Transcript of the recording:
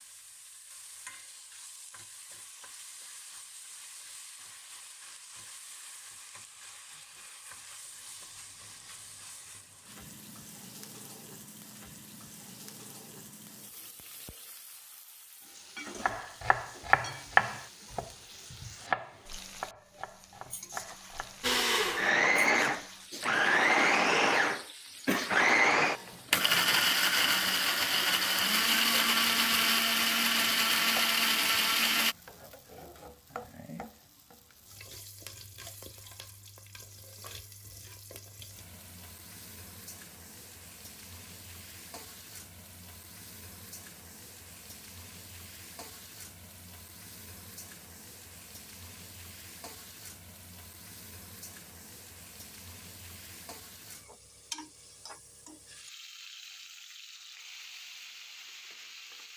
(no speech)